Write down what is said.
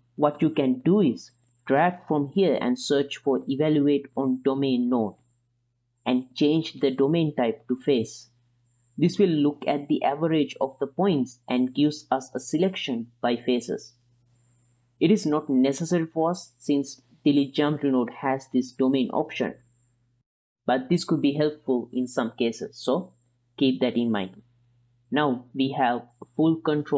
what you can do is drag from here and search for evaluate on domain node and change the domain type to face. This will look at the average of the points and gives us a selection by faces. It is not necessary for us since delete geometry node has this domain option, but this could be helpful in some cases, so keep that in mind. Now we have full control